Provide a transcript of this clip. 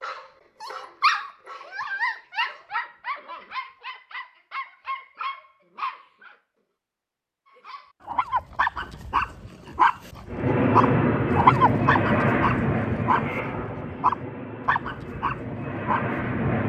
(no speech)